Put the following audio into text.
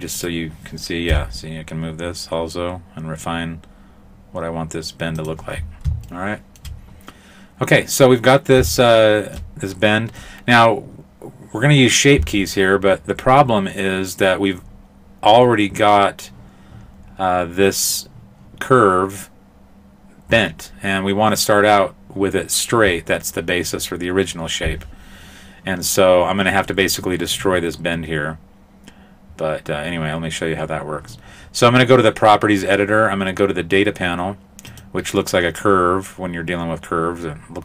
Just so you can see, yeah, see I can move this also and refine what I want this bend to look like. Alright. Okay, so we've got this this bend. Now we're going to use shape keys here, but the problem is that we've already got this curve bent, and we want to start out with it straight. That's the basis for the original shape. And so I'm going to have to basically destroy this bend here. But anyway, let me show you how that works. So I'm going to go to the Properties Editor. I'm going to go to the Data panel, which looks like a curve when you're dealing with curves. It looks